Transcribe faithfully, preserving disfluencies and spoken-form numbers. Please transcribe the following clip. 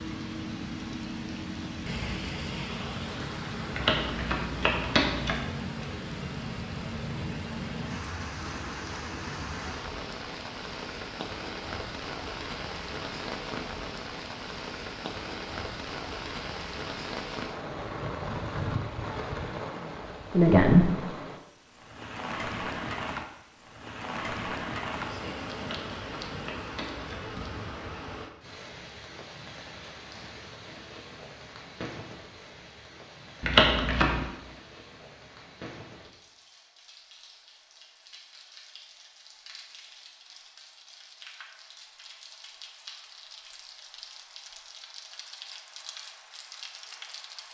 And again.